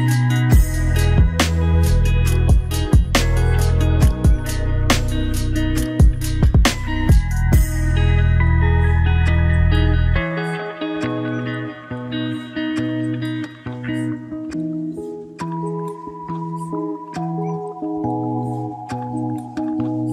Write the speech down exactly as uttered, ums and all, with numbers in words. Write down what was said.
(no speech)